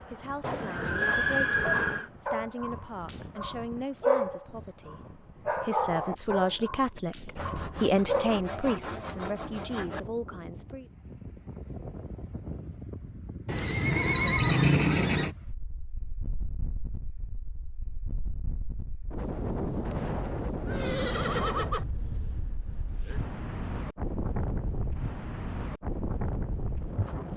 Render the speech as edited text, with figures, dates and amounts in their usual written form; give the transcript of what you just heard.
His house at Langley was a great one, standing in a park and showing no signs of poverty. His servants were largely Catholic. He entertained priests and refugees of all kinds freely.